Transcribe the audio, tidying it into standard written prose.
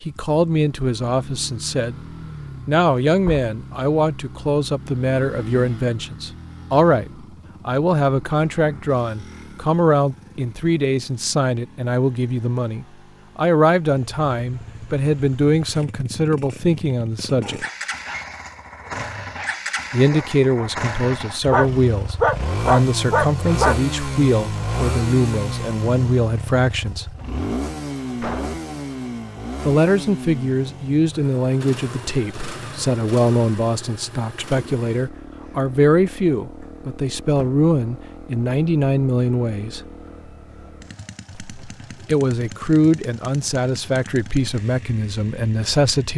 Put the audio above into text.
He called me into his office and said, "Now, young man, I want to close up the matter of your inventions." "All right, I will have a contract drawn. Come around in 3 days and sign it, and I will give you the money." I arrived on time, but had been doing some considerable thinking on the subject. The indicator was composed of several wheels. On the circumference of each wheel were the numerals, and one wheel had fractions. The letters and figures used in the language of the tape, said a well-known Boston stock speculator, are very few, but they spell ruin in 99 million ways. It was a crude and unsatisfactory piece of mechanism and necessitated